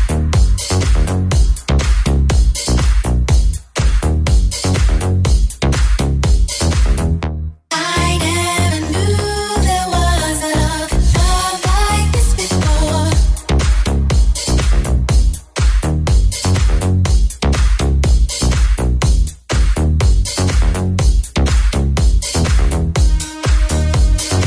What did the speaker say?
(no speech)